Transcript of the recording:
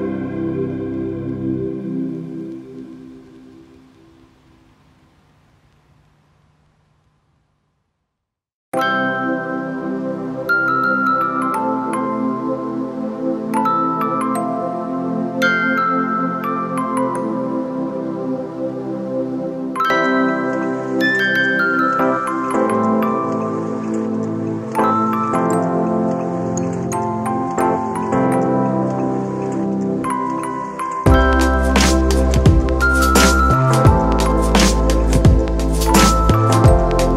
(no speech)